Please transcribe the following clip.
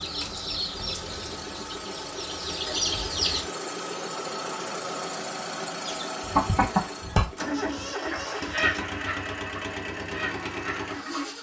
(no speech)